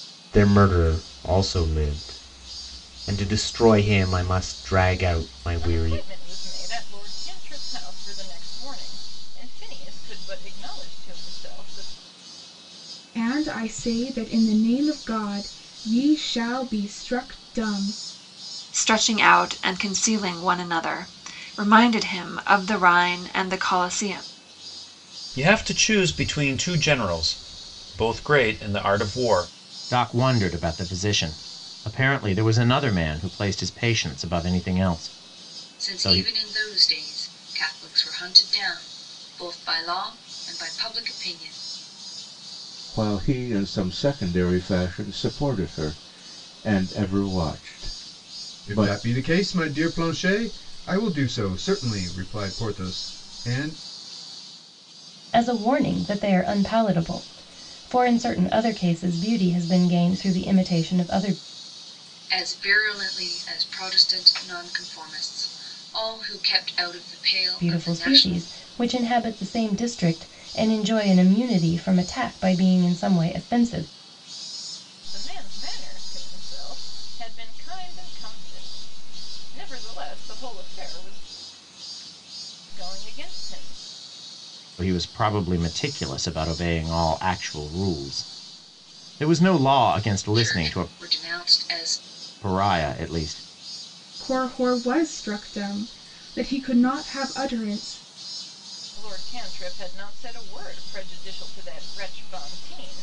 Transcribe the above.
Their murderer also lived, and to destroy him I must drag out my weary... An appointment was made at Lord Cantrip's house for the next morning, and Phineas could but acknowledge to himself that... And I say that in the name of God ye shall be struck dumb. Stretching out and concealing one another reminded him of the Rhine and the Colosseum. You have to choose between two generals, both great in the art of war. Doc wondered about the physician. Apparently there was another man who placed his patients above anything else. Since even in those days, Catholics were hunted down, both by law and by public opinion. While he, in some secondary fashion, supported her, and ever watched. If that be the case, my dear Planchet, I will do so, certainly, replied Porthos, and... as a warning that they are unpalatable, for in certain other cases beauty has been gained through the imitation of other... As virulently as Protestant nonconformists, all who kept out of the pale beautiful of the species, which inhabit the same district, and enjoy an immunity from attack by being in some way offensive. The man's manners to himself had been kind and competent. Nevertheless, the whole affair was going against him. He was probably meticulous about obeying all actual rules. There was no law against listening to a were denounced as pariah, at least. Poor Hor was struck dumb, that he could not have utterance. Lord Cantrip had not said a word prejudicial to that wretch Bonteen.